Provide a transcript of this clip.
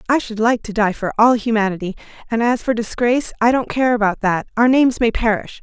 I should like to die for all humanity, and as for disgrace, I don't care about that. Our names may perish.